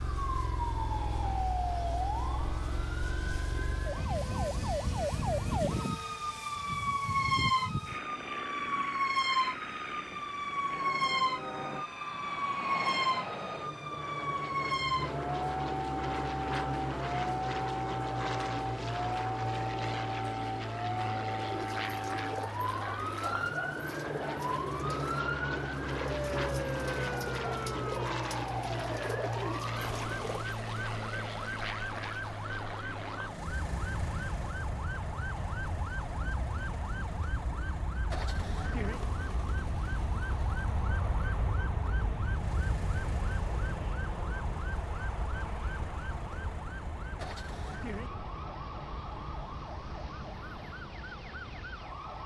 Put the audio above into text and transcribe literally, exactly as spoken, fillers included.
Spirit